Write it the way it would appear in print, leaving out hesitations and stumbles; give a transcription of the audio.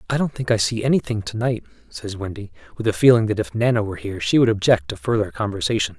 "I don't think I see anything tonight," says Wendy, with a feeling that if Nana were here, she would object to further conversation.